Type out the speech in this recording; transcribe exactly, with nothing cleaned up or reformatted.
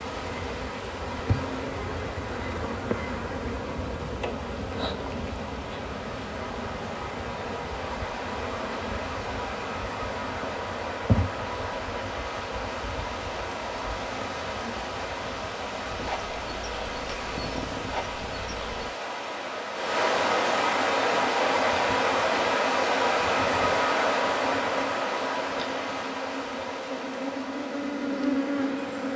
(no speech)